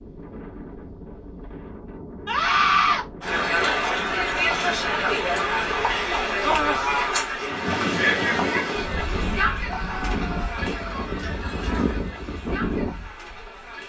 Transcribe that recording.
(no speech)